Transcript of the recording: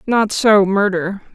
Not so murder,